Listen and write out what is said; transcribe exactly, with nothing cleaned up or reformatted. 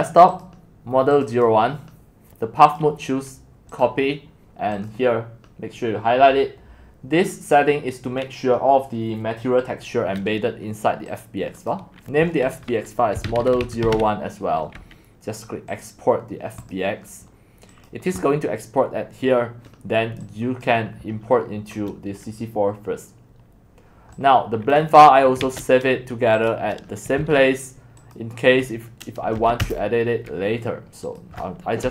Desktop, model zero one, the path mode choose copy, and here make sure you highlight it. This setting is to make sure all of the material texture embedded inside the F B X file. Name the F B X file as model zero one as well. Just click export the F B X. It is going to export at here, then you can import into the C C four first. Now the blend file, I also save it together at the same place in case if, if I want to edit it later. So I'll, I just